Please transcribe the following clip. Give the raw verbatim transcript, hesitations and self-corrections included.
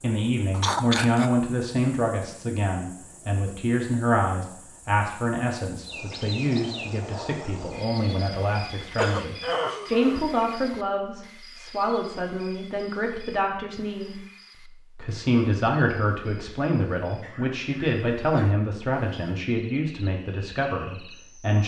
In the evening, Morgiana went to the same druggists again, and with tears in her eyes, asked for an essence, which they used to give to sick people only when at the last extremity. Jane pulled off her gloves, swallowed suddenly, then gripped the doctor's knee. Cassim desired her to explain the riddle, which she did by telling him the stratagem she had used to make the discovery, and